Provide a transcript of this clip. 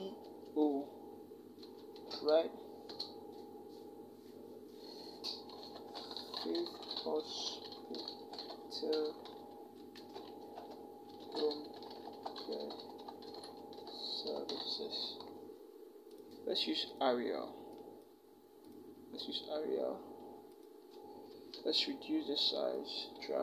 O, right? Fifth hospital home care services. Let's use Arial. Let's reduce the size.